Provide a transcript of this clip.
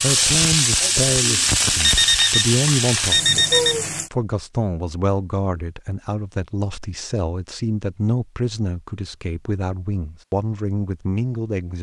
Her plan was fairly succinct, but the only one possible. For Gaston was well guarded, and out of that lofty cell it seemed that no prisoner could escape without wings. Wandering with mingled anxiety